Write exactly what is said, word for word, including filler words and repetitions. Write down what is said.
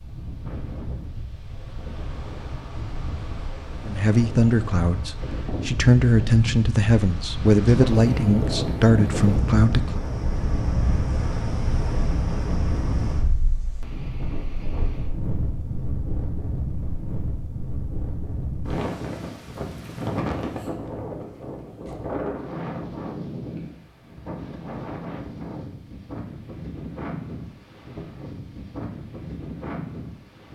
In heavy thunderclouds, she turned her attention to the heavens, where the vivid lightnings darted from cloud to cloud.